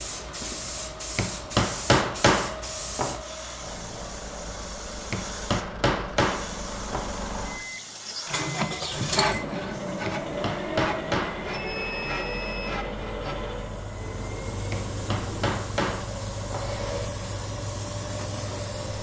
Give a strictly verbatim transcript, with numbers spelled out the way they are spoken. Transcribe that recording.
(no speech)